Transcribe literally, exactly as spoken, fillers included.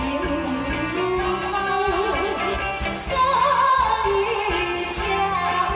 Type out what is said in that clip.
(no speech)